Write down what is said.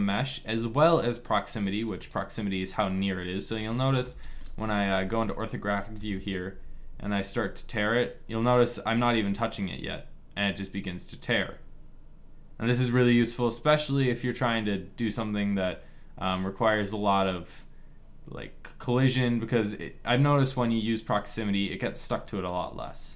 mesh, as well as proximity, which proximity is how near it is. So you'll notice when I go into orthographic view here and I start to tear it, you'll notice I'm not even touching it yet, and it just begins to tear. And this is really useful, especially if you're trying to do something that requires a lot of like collision, because I've noticed when you use proximity, it gets stuck to it a lot less.